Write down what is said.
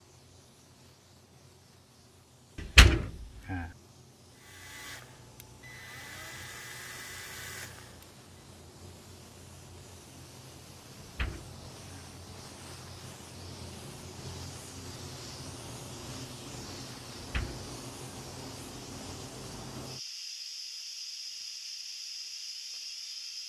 (no speech)